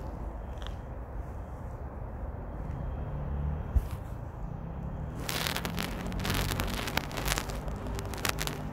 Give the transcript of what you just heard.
(no speech)